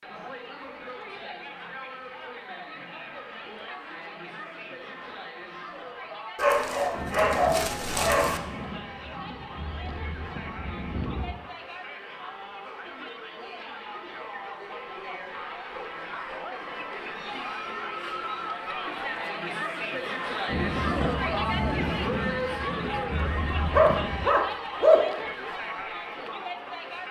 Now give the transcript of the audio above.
(no speech)